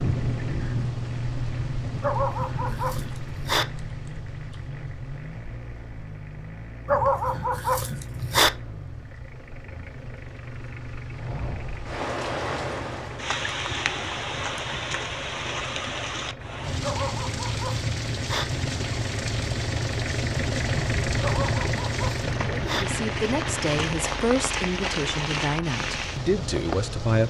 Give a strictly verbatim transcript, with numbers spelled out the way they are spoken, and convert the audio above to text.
The next day, his first invitation to dine out. Did do was to buy a